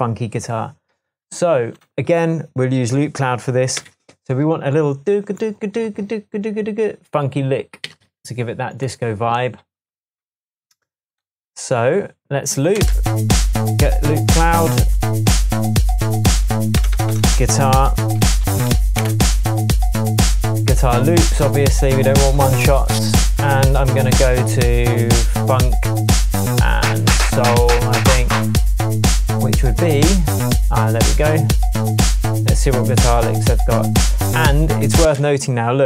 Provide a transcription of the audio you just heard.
funky guitar. So again, we'll use Loop Cloud for this. So we want a little funky lick to give it that disco vibe. So let's loop, get Loop Cloud, guitar loops, obviously we don't want one shots, and I'm going to go to funk and soul, I think, which would be, there we go. Let's see what guitar licks I've got. And it's worth noting now, look,